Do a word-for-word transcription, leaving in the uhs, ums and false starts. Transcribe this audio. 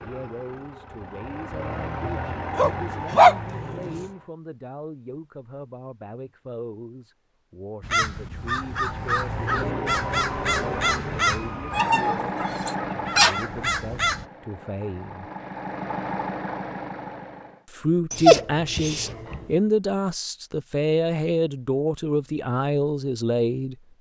rose to raise her language, flame from the dull yoke of her barbaric foes, watering the tree which bears the themselves to fame. Fruited ashes, in the dust the fair-haired daughter of the Isles is laid,